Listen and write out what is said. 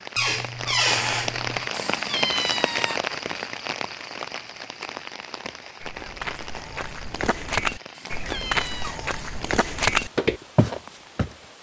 (no speech)